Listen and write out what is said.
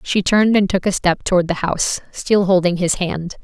She turned and took a step toward the house, still holding his hand.